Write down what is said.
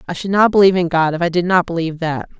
I should not believe in God if I did not believe that.